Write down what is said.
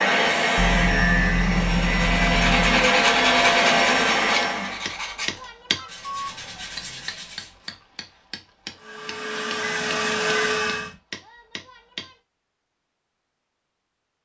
(no speech)